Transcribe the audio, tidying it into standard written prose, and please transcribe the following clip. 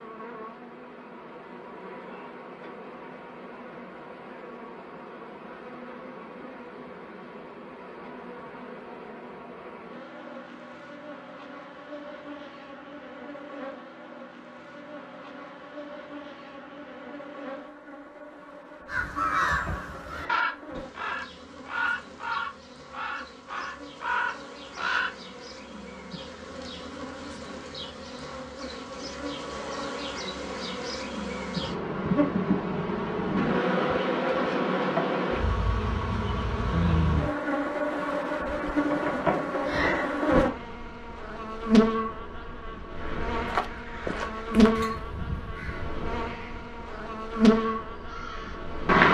(no speech)